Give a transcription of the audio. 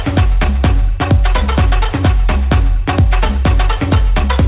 (no speech)